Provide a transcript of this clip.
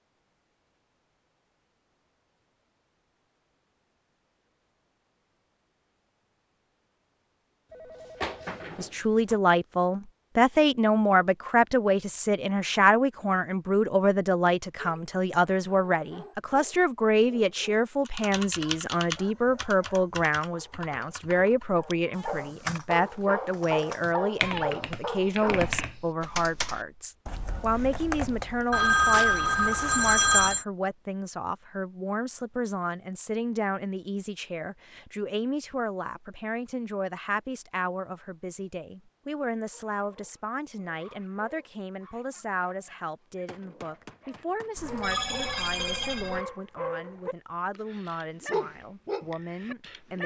It was truly delightful. Beth ate no more, but crept away to sit in her shadowy corner and brood over the delight to come till the others were ready. A cluster of grave yet cheerful pansies on a deeper purple ground was pronounced very appropriate and pretty, and Beth worked away early and late with occasional lifts over hard parts. While making these maternal inquiries, Mrs. Marsh got her wet things off, her warm slippers on, and sitting down in the easy chair, drew Amy to her lap, preparing to enjoy the happiest hour of her busy day. "We were in the Slough of Despond tonight, and Mother came and pulled us out as Help did in the book." Before Mrs. Marsh could reply, Mr. Lawrence went on with an odd little nod and smile. "Woman," and